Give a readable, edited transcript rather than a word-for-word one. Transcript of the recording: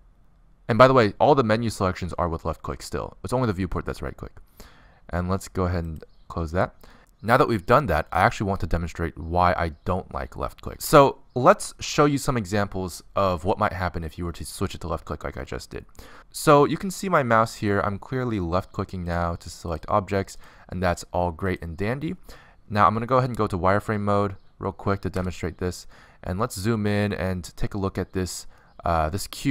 And by the way, all the menu selections are with left click still. It's only the viewport that's right click. And let's go ahead and close that. Now that we've done that, I actually want to demonstrate why I don't like left click. So let's show you some examples of what might happen if you were to switch it to left click like I just did. So you can see my mouse here. I'm clearly left clicking now to select objects, and that's all great and dandy. Now I'm going to go ahead and go to wireframe mode real quick to demonstrate this. And let's zoom in and take a look at this, this cube.